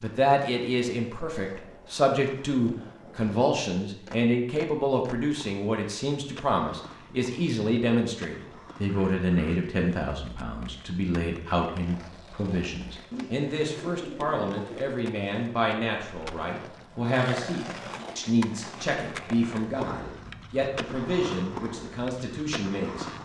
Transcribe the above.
but that it is imperfect, subject to convulsions, and incapable of producing what it seems to promise, is easily demonstrated. They voted an aid of £10,000 to be laid out in provisions. In this first Parliament, every man, by natural right, will have a seat, which needs checking, be from God. Yet the provision which the Constitution makes